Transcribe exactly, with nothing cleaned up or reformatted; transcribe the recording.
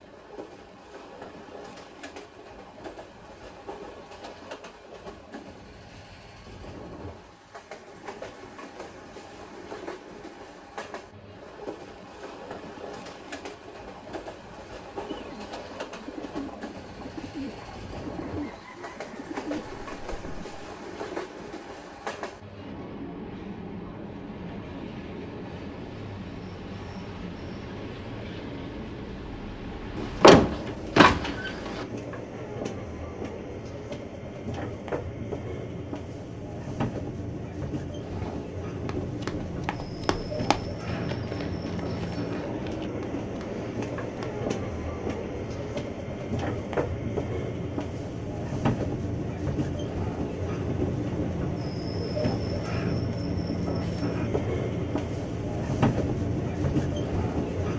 (no speech)